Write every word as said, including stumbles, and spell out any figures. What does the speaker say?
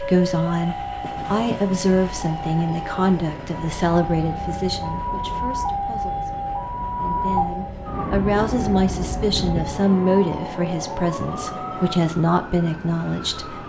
Goes on, I observe something in the conduct of the celebrated physician which first puzzles me, and then arouses my suspicion of some motive for his presence which has not been acknowledged